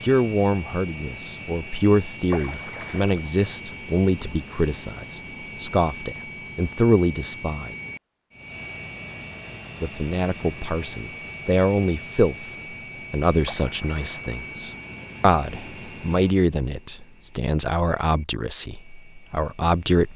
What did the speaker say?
Pure warm-heartedness or pure theory men exist only to be criticized, scoffed at, and thoroughly despised. The fanatical parson, they are only filth and other such nice things. God, mightier than it, stands our obduracy, our obdurate